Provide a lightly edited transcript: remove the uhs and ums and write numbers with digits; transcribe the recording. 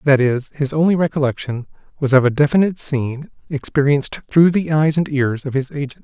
That is, his only recollection was of a definite scene experienced through the eyes and ears of his agent.